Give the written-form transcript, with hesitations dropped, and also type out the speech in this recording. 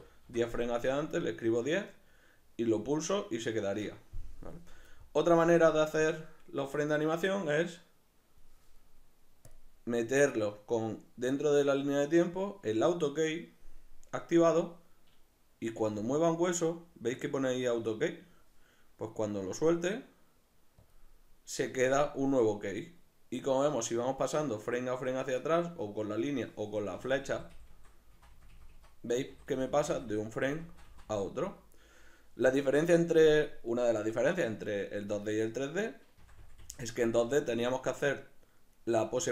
10 frames hacia adelante, le escribo 10 y lo pulso y se quedaría, ¿vale? Otra manera de hacer los frames de animación es meterlo dentro de la línea de tiempo, el AutoKey activado, y cuando mueva un hueso, ¿veis que pone ahí AutoKey? Pues cuando lo suelte, se queda un nuevo key. Y como vemos, si vamos pasando frame a frame hacia atrás, o con la línea, o con la flecha, veis que me pasa de un frame a otro. Una de las diferencias entre el 2D y el 3D es que en 2D teníamos que hacer la pose